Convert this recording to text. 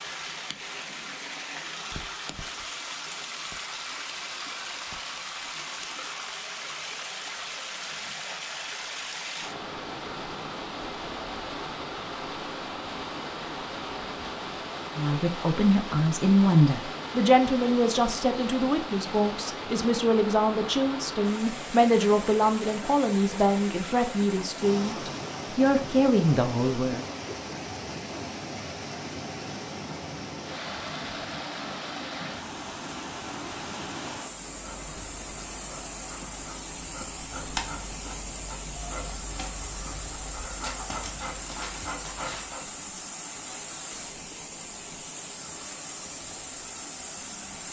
Margaret opened her eyes in wonder. "The gentleman who has just stepped into the witness box is Mr. Alexander Chilstone, manager of the London and Colonies Bank in Threadneedle Street." "You're carrying the whole world."